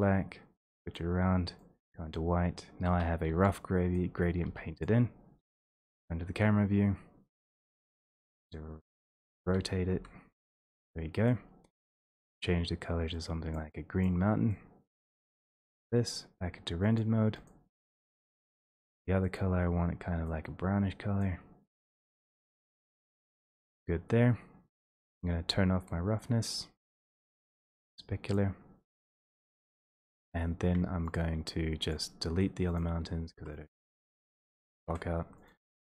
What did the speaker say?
black, switch it around, go into white. Now I have a rough gradient painted in. Go into the camera view, rotate it. There you go. Change the color to something like a green mountain. This back into rendered mode. The other color, I want it kind of like a brownish color. Good there. I'm going to turn off my roughness, specular, and then I'm going to just delete the other mountains because I don't block out.